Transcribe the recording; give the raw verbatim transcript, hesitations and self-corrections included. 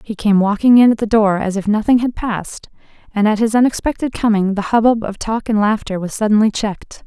He came walking in at the door as if nothing had passed, and at his unexpected coming the hubbub of talk and laughter was suddenly checked.